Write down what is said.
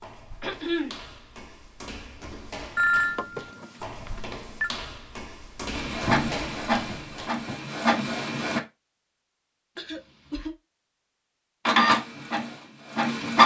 (no speech)